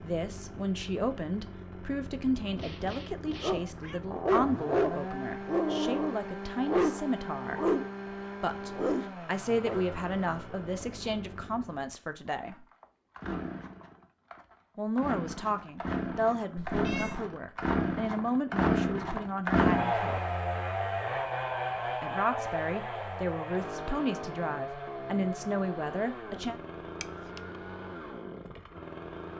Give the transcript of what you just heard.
This, when she opened, proved to contain a delicately chased little envelope opener, shaped like a tiny scimitar. But I say that we have had enough of this exchange of compliments for today. While Nora was talking, Belle had been folding up her work, and in a moment more she was putting on her hat and coat. At Roxbury, there were Ruth's ponies to drive, and in snowy weather, a chance